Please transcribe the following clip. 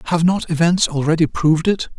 Have not events already proved it?